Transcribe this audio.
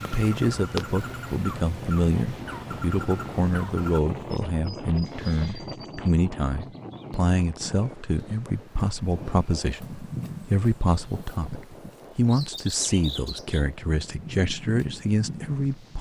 The pages of the book will become familiar. The beautiful corner of the road will have been turned too many times, applying itself to every possible proposition, every possible topic. He wants to see those characteristic gestures against every